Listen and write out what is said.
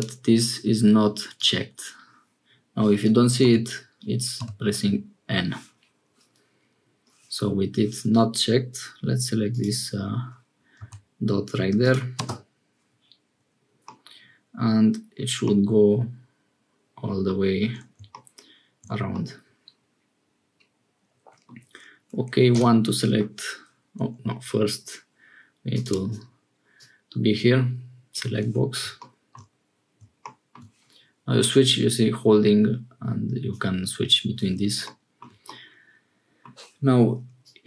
but this is not checked. Now if you don't see it, it's pressing N. So with it not checked, let's select this dot right there, and it should go all the way around. Okay, one to select. Oh no, first we need to be here. Select box. Now you switch, you see holding, and you can switch between these. Now